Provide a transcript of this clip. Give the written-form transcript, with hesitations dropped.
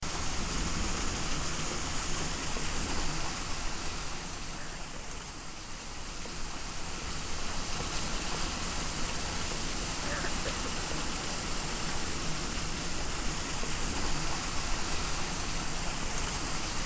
(no speech)